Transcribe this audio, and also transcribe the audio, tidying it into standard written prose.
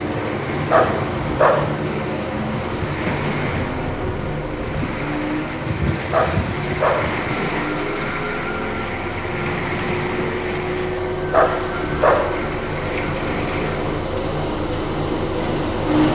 (no speech)